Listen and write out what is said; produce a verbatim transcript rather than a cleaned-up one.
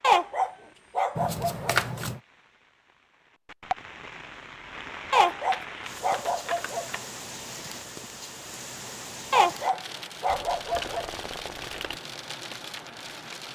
(no speech)